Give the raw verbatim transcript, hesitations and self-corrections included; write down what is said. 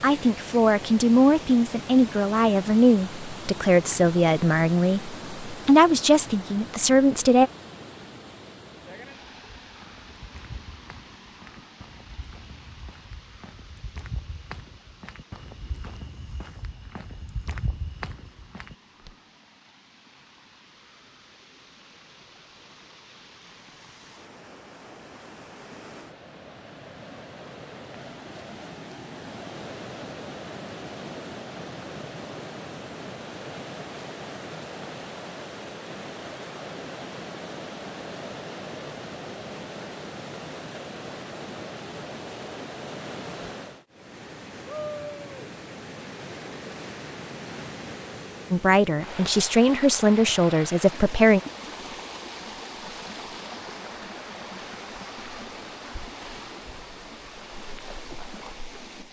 "I think Flora can do more things than any girl I ever knew," declared Sylvia admiringly. "And I was just thinking if the servants did everything brighter, and she straightened her slender shoulders as if preparing.